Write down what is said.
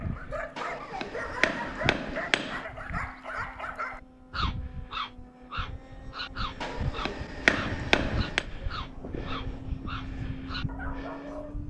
(no speech)